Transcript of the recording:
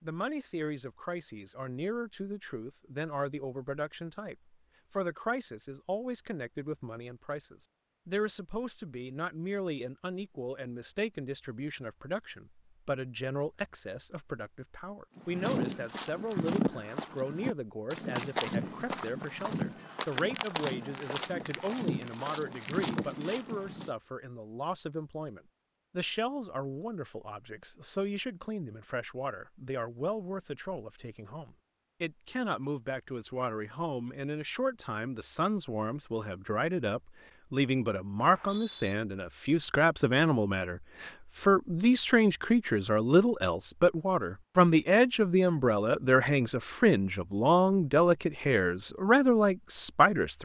The money theories of crises are nearer to the truth than are the overproduction type, for the crisis is always connected with money and prices. There is supposed to be not merely an unequal and mistaken distribution of production, but a general excess of productive power. We notice that several little plants grow near the gorse as if they had crept there for shelter. The rate of wages is affected only in a moderate degree, but laborers suffer in the loss of employment. The shells are wonderful objects, so you should clean them in fresh water. They are well worth the trouble of taking home. It cannot move back to its watery home, and in a short time the sun's warmth will have dried it up, leaving but a mark on the sand and a few scraps of animal matter. For these strange creatures are little else but water. From the edge of the umbrella there hangs a fringe of long, delicate hairs, rather like spiders' thread.